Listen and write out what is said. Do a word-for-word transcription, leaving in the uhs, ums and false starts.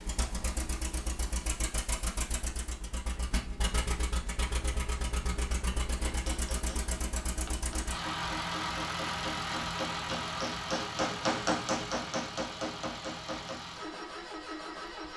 (no speech)